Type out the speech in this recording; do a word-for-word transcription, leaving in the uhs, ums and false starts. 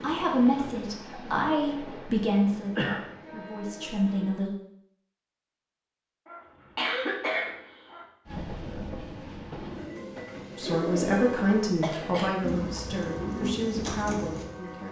I have a message. I began Sylvia, her voice trembling a little. Was ever kind to me, albeit a little stern, for she was a proud woman and cared